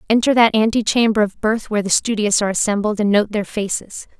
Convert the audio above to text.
Enter that antechamber of birth where the studious are assembled and note their faces.